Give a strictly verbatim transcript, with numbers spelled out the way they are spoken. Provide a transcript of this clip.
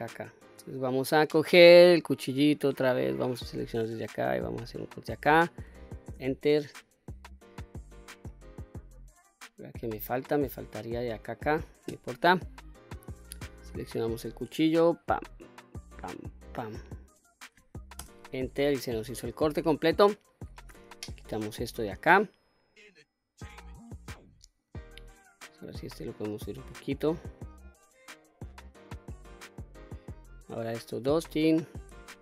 acá. Entonces vamos a coger el cuchillito otra vez, vamos a seleccionar desde acá y vamos a hacer un corte acá. Enter. Que me falta, me faltaría de acá a acá, no importa. Seleccionamos el cuchillo, pam, pam, pam. Enter y se nos hizo el corte completo. Quitamos esto de acá. Ahora sí, este lo podemos subir un poquito. Ahora estos dos, chin.